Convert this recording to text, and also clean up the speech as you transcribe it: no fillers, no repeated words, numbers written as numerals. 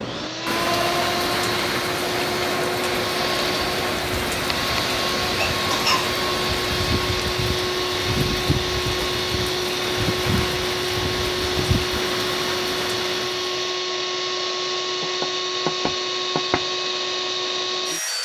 (no speech)